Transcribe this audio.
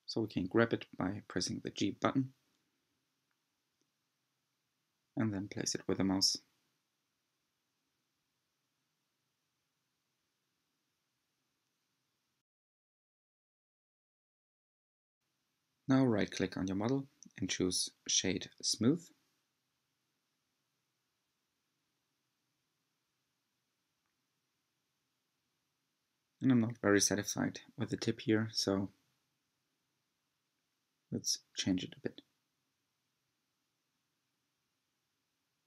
So we can grab it by pressing the G button and then place it with the mouse. Now right-click on your model and choose Shade Smooth. And I'm not very satisfied with the tip here, so let's change it a bit.